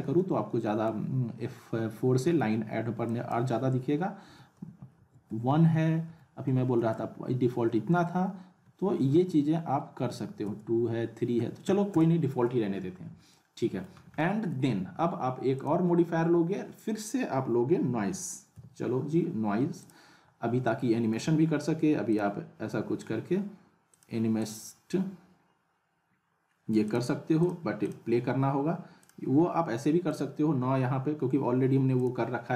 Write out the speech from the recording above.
करूँ तो आपको ज़्यादा F4 से लाइन ऐड पर और ज़्यादा दिखेगा। 1 है, अभी मैं बोल रहा था डिफ़ॉल्ट इतना था, तो ये चीज़ें आप कर सकते हो। 2 है, 3 है, तो चलो कोई नहीं, डिफ़ॉल्ट ही रहने देते हैं, ठीक है। एंड देन अब आप एक और मॉडिफायर लोगे, फिर से आप लोगे नॉइस। चलो जी नॉइस, अभी ताकि एनिमेशन भी कर सके, अभी आप ऐसा कुछ करके एनिमेस्ट ये कर सकते हो, बट प्ले करना होगा। वो आप ऐसे भी कर सकते हो ना यहाँ पे, क्योंकि ऑलरेडी हमने वो कर रखा है।